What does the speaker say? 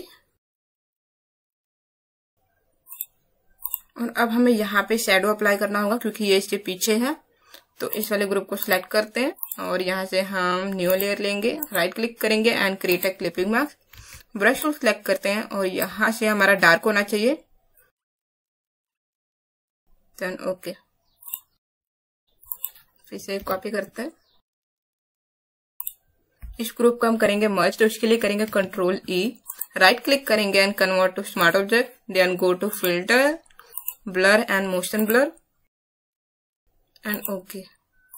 और अब हमें यहाँ पे शैडो अप्लाई करना होगा क्योंकि ये इसके पीछे है। तो इस वाले ग्रुप को सिलेक्ट करते हैं और यहाँ से हम न्यू लेयर लेंगे, राइट क्लिक करेंगे and create a clipping mask. Brush को सिलेक्ट करते हैं और यहाँ से हमारा डार्क होना चाहिए, देन ओके। फिर से कॉपी करते हैं। इस ग्रुप को हम करेंगे मर्ज, तो इसके लिए करेंगे Ctrl+E, राइट क्लिक करेंगे and convert to smart object, then go to filter, blur and motion blur and okay.